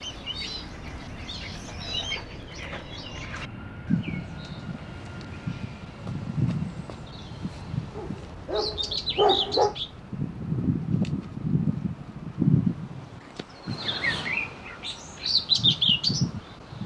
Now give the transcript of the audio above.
(no speech)